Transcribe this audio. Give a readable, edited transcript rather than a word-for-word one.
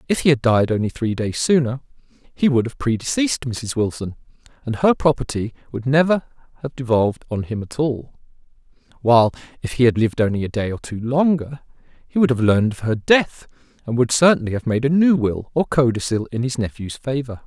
If he had died only 3 days sooner, he would have predeceased Mrs. Wilson, and her property would never have devolved on him at all. While, if he had lived only a day or 2 longer, he would have learned of her death, and would certainly have made a new will or codicil in his nephew's favour.